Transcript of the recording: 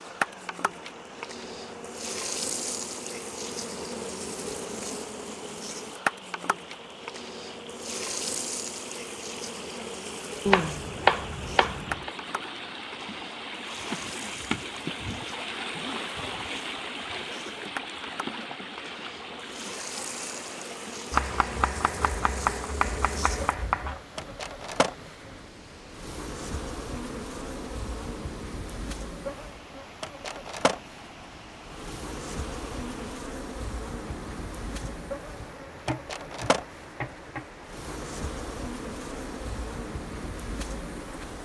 (no speech)